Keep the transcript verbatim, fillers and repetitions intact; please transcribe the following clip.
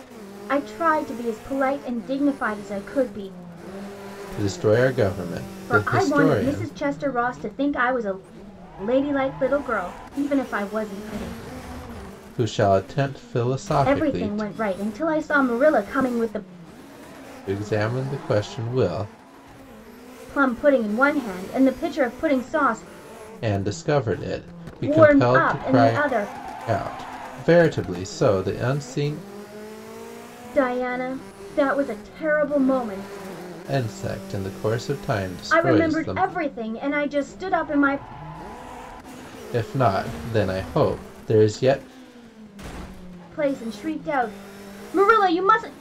I tried to be as polite and dignified as I could be. To destroy our government. For I wanted Missus Chester Ross to think I was a ladylike little girl, even if I wasn't pretty. Who shall attempt philosophically... Everything went right until I saw Marilla coming with the... To examine the question will... plum pudding in one hand and the pitcher of pudding sauce... and discovered it, be compelled up to cry the other. out. Veritably so, the unseen... Diana, that was a terrible moment. Insect, in the course of time, destroys I remembered them. everything, and I just stood up in my... If not, then I hope there is yet... place and shrieked out, Marilla, you mustn't...